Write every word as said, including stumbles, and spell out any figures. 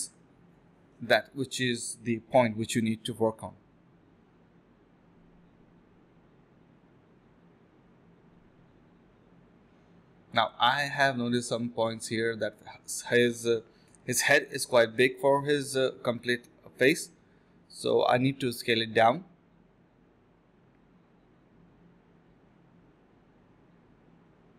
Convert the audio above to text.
that which is the point which you need to work on. Now I have noticed some points here that his uh, his head is quite big for his uh, complete face, so I need to scale it down.